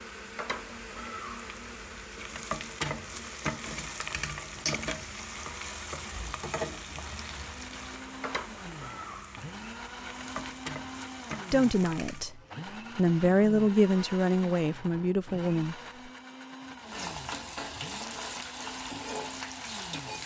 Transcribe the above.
Don't deny it, and I'm very little given to running away from a beautiful woman.